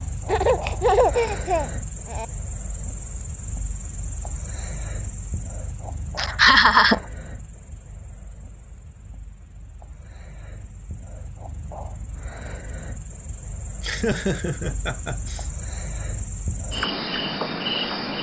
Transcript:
(no speech)